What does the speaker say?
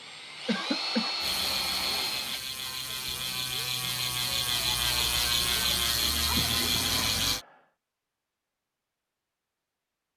(no speech)